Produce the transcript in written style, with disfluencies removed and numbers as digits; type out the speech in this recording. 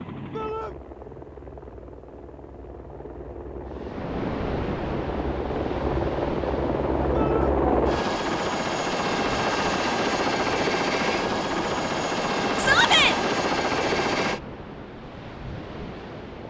Philip! Philip! Stop it!